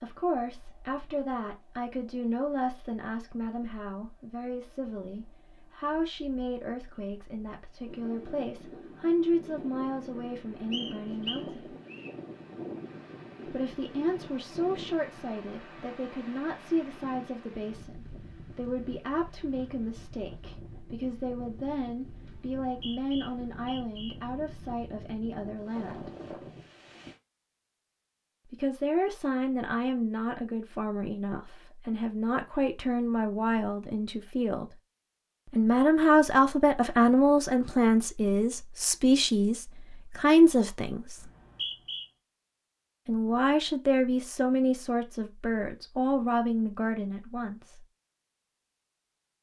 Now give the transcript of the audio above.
Of course, after that, I could do no less than ask Madame How, very civilly, how she made earthquakes in that particular place, hundreds of miles away from any burning mountain. But if the ants were so short-sighted that they could not see the sides of the basin, they would be apt to make a mistake, because they would then be like men on an island out of sight of any other land. Because they're a sign that I am not a good farmer enough, and have not quite turned my wild into field. And Madame How's alphabet of animals and plants is species, kinds of things. And why should there be so many sorts of birds all robbing the garden at once?